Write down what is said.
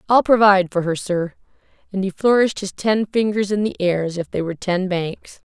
"I'll provide for her, sir." And he flourished his 10 fingers in the air as if they were 10 banks.